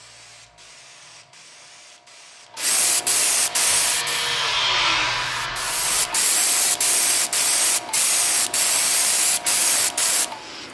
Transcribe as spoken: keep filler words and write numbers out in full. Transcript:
(no speech)